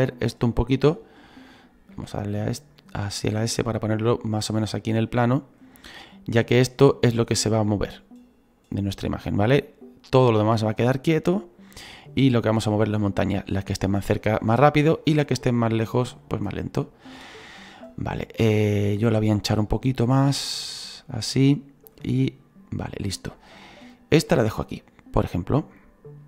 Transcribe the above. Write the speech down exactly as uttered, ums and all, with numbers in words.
esto un poquito. Vamos a darle a esto, así a la S para ponerlo más o menos aquí en el plano, ya que esto es lo que se va a mover de nuestra imagen, ¿vale? Todo lo demás va a quedar quieto y lo que vamos a mover es la montaña, las que estén más cerca más rápido y las que estén más lejos pues más lento. Vale, eh, yo la voy a hinchar un poquito más, así, y vale, listo. Esta la dejo aquí, por ejemplo.